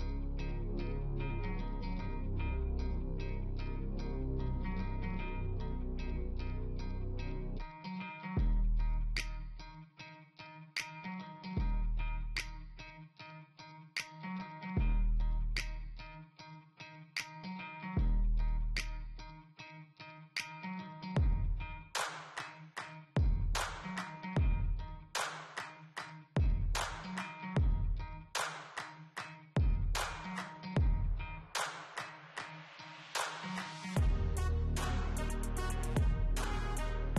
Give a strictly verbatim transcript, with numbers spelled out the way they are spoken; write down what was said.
(no speech)